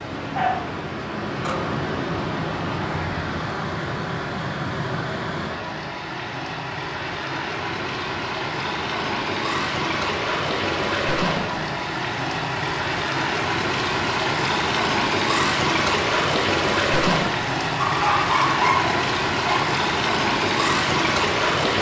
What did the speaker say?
(no speech)